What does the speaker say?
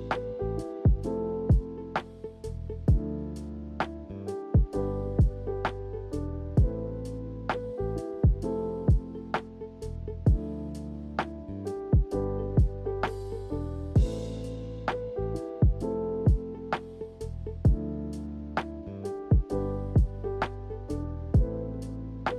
(no speech)